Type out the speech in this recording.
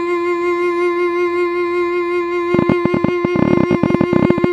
(no speech)